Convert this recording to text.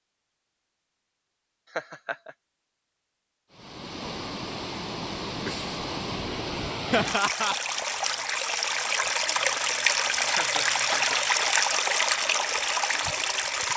(no speech)